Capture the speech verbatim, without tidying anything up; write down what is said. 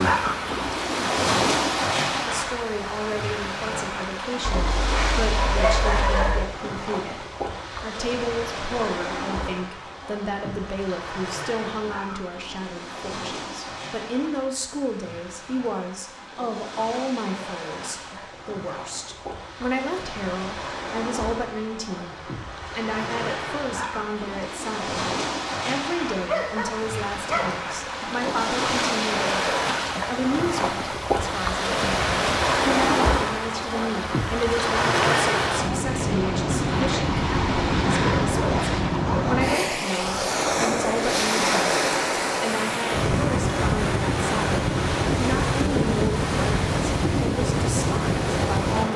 story already in plots and publication, but which have not yet concluded. Our table was poorer, I think, than that of the bailiff who still hung on to our shattered fortunes. But in those school days, he was, of all my foes, the worst. When I left Harrow, I was all but nineteen, and I had at first gone there at side. Every day, until his last hours, my father continued of amusement, as far as I can tell, he had recognized for me, and it is not also the success in which is sufficient capital is indispensable. When I left Harrow, I was all but nineteen, and I had at first gone there at side, not only in old friends, but was despised by all